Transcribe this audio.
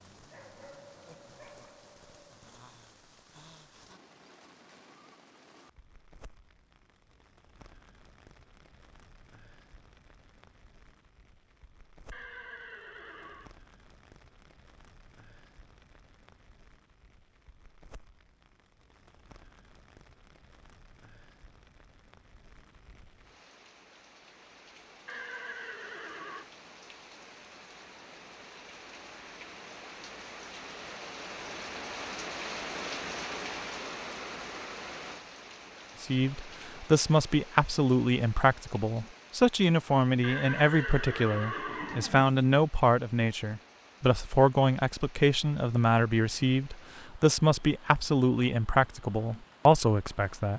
This must be absolutely impracticable. Such a uniformity in every particular is found in no part of nature. But if the foregoing explication of the matter be received, this must be absolutely impracticable also expects that,